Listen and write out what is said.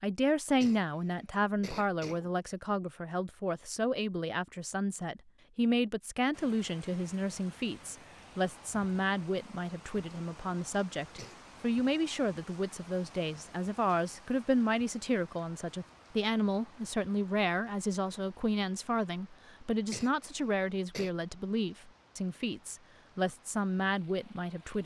I dare say now, in that tavern parlour where the lexicographer held forth so ably after sunset, he made but scant allusion to his nursing feats, lest some mad wit might have twitted him upon the subject, for you may be sure that the wits of those days, as of ours, could have been mighty satirical on such a thing. The animal is certainly rare, as is also Queen Anne's farthing, but it is not such a rarity as we are led to believe. Feats, lest some mad wit might have twitted